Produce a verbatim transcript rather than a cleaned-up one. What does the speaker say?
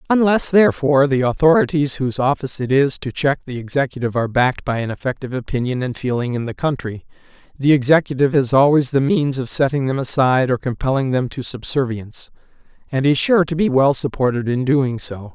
Unless, therefore, the authorities whose office it is to check the executive are backed by an effective opinion and feeling in the country, the executive is always the means of setting them aside or compelling them to subservience, and is sure to be well supported in doing so.